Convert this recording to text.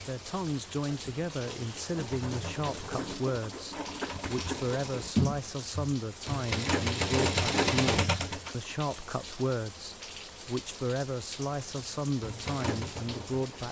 Their tongues join together in syllabing the sharp-cut words, which forever slice asunder time and the dear-touched news. The sharp-cut words, which forever slice asunder time and the broad-backed